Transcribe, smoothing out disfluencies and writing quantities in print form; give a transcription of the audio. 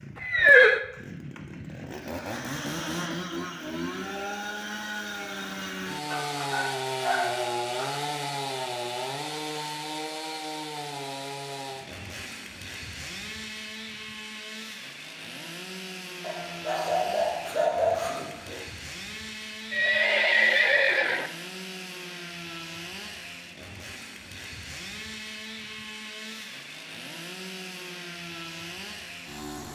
(no speech)